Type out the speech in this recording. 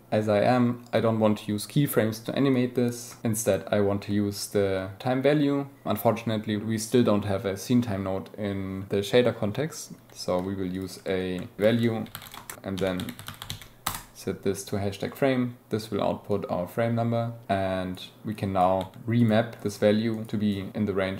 as I am, I don't want to use keyframes to animate this. Instead, I want to use the time value. Unfortunately, we still don't have a scene time node in the shader context. So we will use a value and then set this to #frame. This will output our frame number, and we can now remap this value to be in the range